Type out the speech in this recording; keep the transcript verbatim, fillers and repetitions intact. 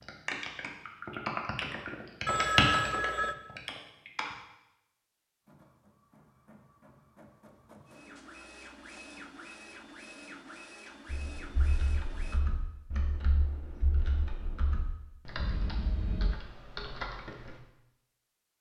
(no speech)